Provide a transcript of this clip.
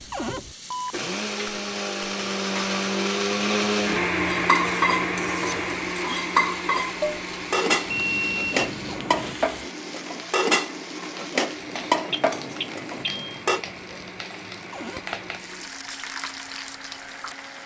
(no speech)